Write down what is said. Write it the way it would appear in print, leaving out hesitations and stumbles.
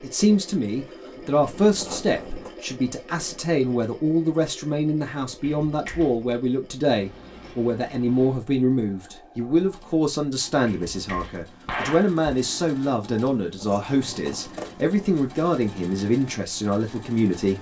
It seems to me that our first step should be to ascertain whether all the rest remain in the house beyond that wall where we look today, or whether any more have been removed. You will of course understand, Mrs. Harker, that when a man is so loved and honoured as our host is, everything regarding him is of interest in our little community.